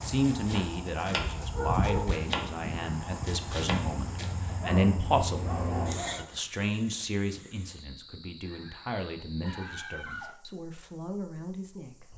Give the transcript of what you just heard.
seemed to me that I was as wide awake as I am at this present moment, and impossible that the strange series of incidents could be due entirely to mental disturbances. Were flung around his neck.